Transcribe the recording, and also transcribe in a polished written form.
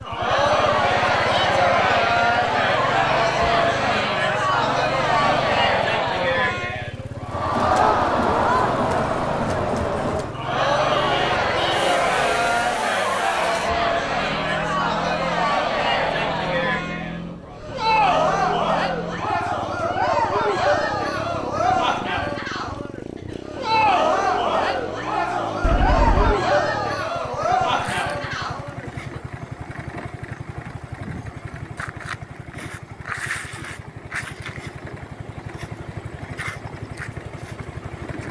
(no speech)